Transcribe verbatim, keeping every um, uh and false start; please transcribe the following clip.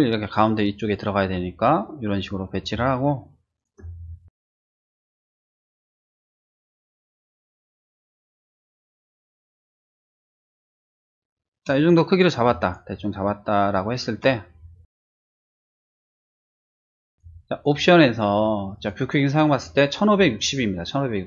이렇게 가운데 이쪽에 들어가야 되니까 이런 식으로 배치를 하고, 자, 이 정도 크기로 잡았다, 대충 잡았다 라고 했을 때, 자, 옵션에서 자, 뷰 크기 사용봤을 때 천오백육십입니다. 천오백육십.